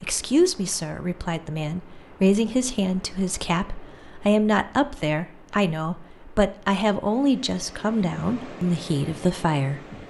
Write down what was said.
"Excuse me, sir," replied the man, raising his hand to his cap. "I am not up there, I know, but I have only just come down in the heat of the fire."